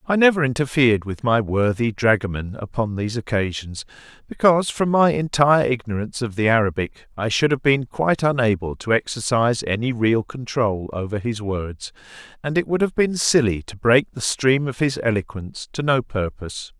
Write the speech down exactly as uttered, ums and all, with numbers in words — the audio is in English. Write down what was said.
I never interfered with my worthy dragoman upon these occasions, because, from my entire ignorance of the Arabic, I should have been quite unable to exercise any real control over his words, and it would have been silly to break the stream of his eloquence to no purpose.